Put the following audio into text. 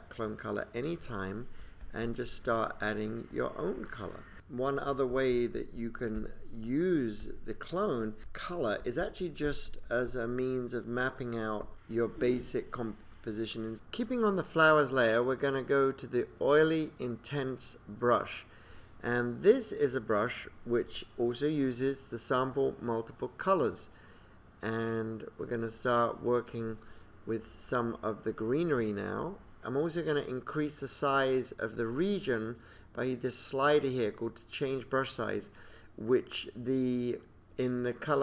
clone color anytime and just start adding your own color. One other way that you can use the clone color is actually just as a means of mapping out your basic composition. Keeping on the flowers layer, we're going to go to the Oily Intense brush. And this is a brush which also uses the sample multiple colors. And we're going to start working with some of the greenery now. I'm also going to increase the size of the region by this slider here called change brush size, which in the color